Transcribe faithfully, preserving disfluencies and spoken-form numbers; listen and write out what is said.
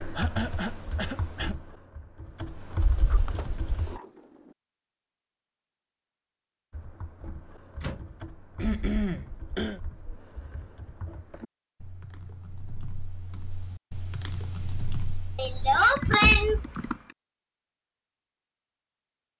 Hello friends.